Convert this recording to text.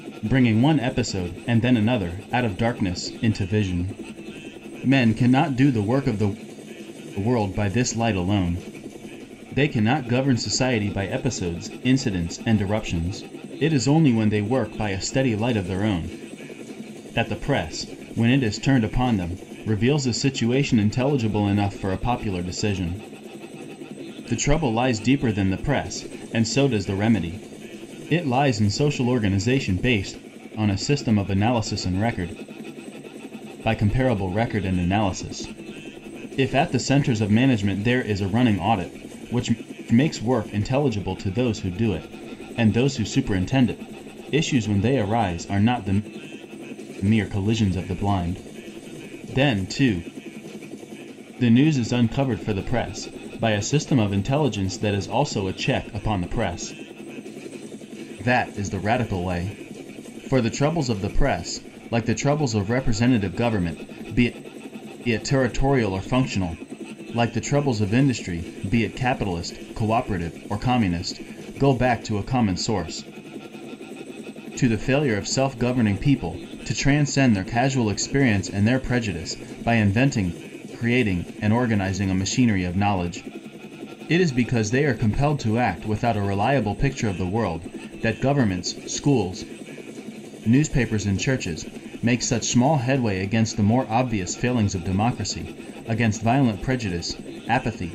bringing one episode and then another out of darkness into vision. Men cannot do the work of the world by this light alone. They cannot govern society by episodes, incidents, and eruptions. It is only when they work by a steady light of their own that the press, when it is turned upon them, reveals a situation intelligible enough for a popular decision. The trouble lies deeper than the press, and so does the remedy. It lies in social organization based on a system of analysis and record, by comparable record and analysis. If at the centers of management there is a running audit, which makes work intelligible to those who do it, and those who superintend it, issues when they arise are not the mere collisions of the blind. Then, too, the news is uncovered for the press, by a system of intelligence that is also a check upon the press. That is the radical way. For the troubles of the press, like the troubles of representative government, be it territorial or functional, like the troubles of industry, be it capitalist, cooperative, or communist, go back to a common source. To the failure of self-governing people to transcend their casual experience and their prejudice by inventing, creating, and organizing a machinery of knowledge. It is because they are compelled to act without a reliable picture of the world that governments, schools, newspapers, and churches make such small headway against the more obvious failings of democracy, against violent prejudice, apathy,